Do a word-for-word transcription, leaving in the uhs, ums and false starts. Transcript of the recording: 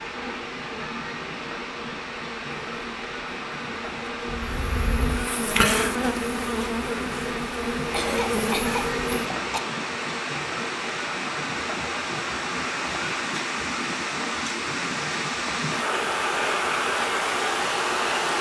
(no speech)